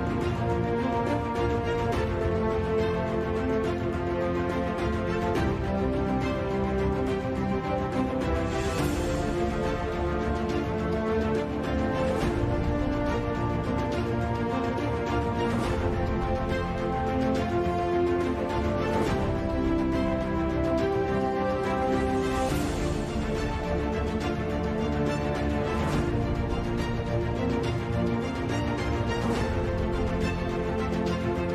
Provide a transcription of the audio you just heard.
(no speech)